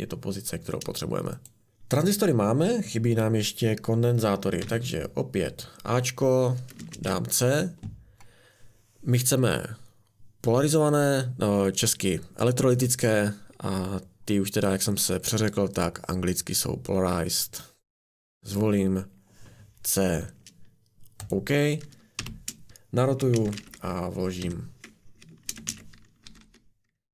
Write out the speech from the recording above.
Je to pozice, kterou potřebujeme. Tranzistory máme, chybí nám ještě kondenzátory, takže opět Ačko, dám C. My chceme polarizované, česky elektrolytické a ty už teda, jak jsem se přeřekl, tak anglicky jsou polarized. Zvolím C. OK. Narotuju a vložím.